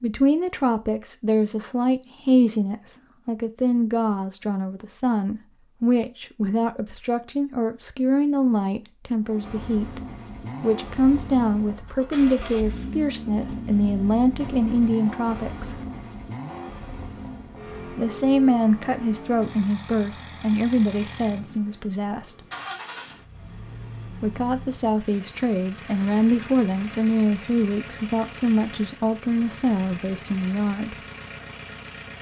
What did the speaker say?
Between the tropics there is a slight haziness, like a thin gauze drawn over the sun, which, without obstructing or obscuring the light, tempers the heat, which comes down with perpendicular fierceness in the Atlantic and Indian tropics. The same man cut his throat in his berth, and everybody said he was possessed. We caught the southeast trades and ran before them for nearly 3 weeks without so much as altering a sail or basting a yard.